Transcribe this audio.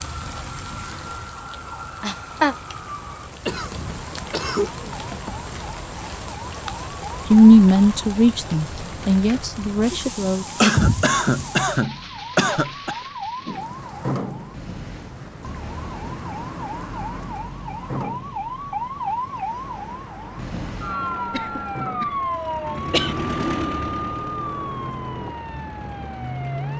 You need men to reach them, and yet the wretched road.